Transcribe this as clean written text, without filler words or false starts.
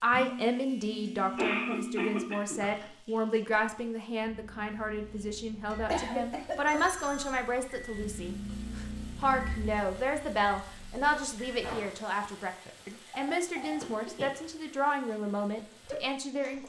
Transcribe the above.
"I am indeed, Doctor," Mr. Dinsmore said, warmly grasping the hand the kind-hearted physician held out to him. "But I must go and show my bracelet to Lucy." "Hark, no, there's the bell, and I'll just leave it here till after breakfast." And Mr. Dinsmore stepped into the drawing-room a moment to answer their inquiries.